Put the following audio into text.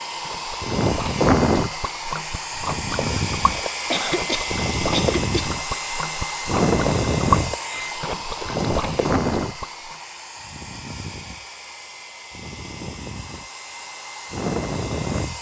(no speech)